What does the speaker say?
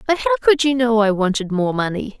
But how could you know I wanted more money?